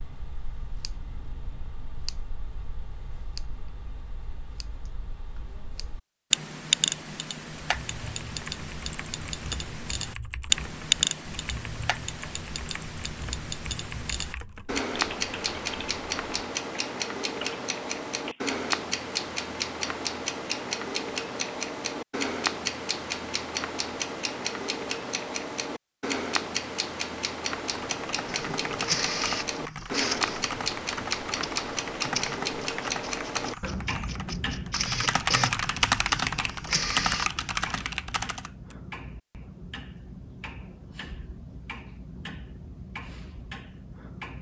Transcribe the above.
(no speech)